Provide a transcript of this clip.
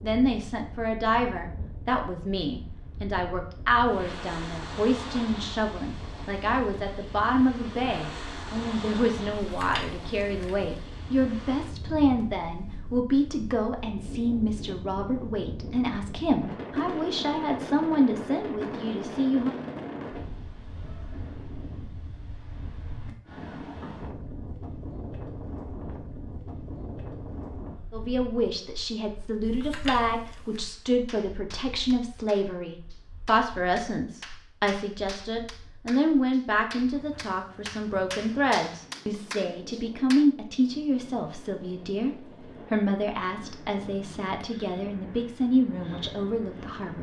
Then they sent for a diver. That was me. And I worked hours down there, hoisting and shoveling, like I was at the bottom of the bay. Only there was no water to carry the weight. Your best plan, then, will be to go and see Mr. Robert Waite and ask him. I wish I had someone to send with you to see you home. Sylvia wished that she had saluted a flag which stood for the protection of slavery. Phosphorescence, I suggested, and then went back into the talk for some broken threads. You say to becoming a teacher yourself, Sylvia dear? Her mother asked as they sat together in the big sunny room which overlooked the harbor.